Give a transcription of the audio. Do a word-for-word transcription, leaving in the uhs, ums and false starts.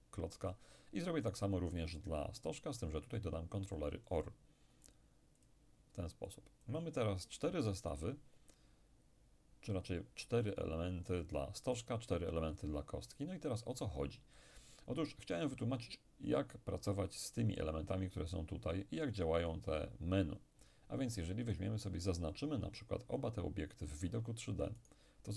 klocka i zrobię tak samo również dla stożka, z tym, że tutaj dodam kontrolery or. W ten sposób. Mamy teraz cztery zestawy, czy raczej cztery elementy dla stożka, cztery elementy dla kostki. No i teraz o co chodzi? Otóż chciałem wytłumaczyć, jak pracować z tymi elementami, które są tutaj i jak działają te menu. A więc jeżeli weźmiemy sobie, zaznaczymy na przykład oba te obiekty w widoku trzy D, to